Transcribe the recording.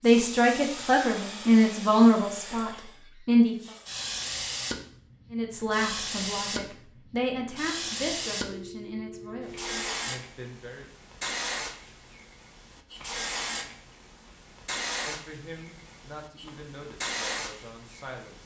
They strike it cleverly in its vulnerable spot, in its lack of logic. They attacked this revolution in its royalty. It's been very... And for him not to even notice Jean Valjean's silence